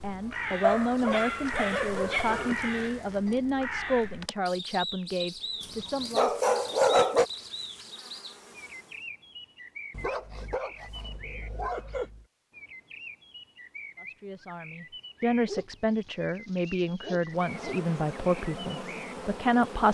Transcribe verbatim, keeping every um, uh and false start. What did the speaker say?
And a well-known American painter was talking to me of a midnight scolding Charlie Chaplin gave to some bloke. Illustrious army. Generous expenditure may be incurred once even by poor people, but cannot possibly